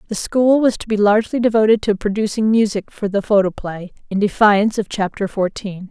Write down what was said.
The school was to be largely devoted to producing music for the photoplay, in defiance of Chapter 14.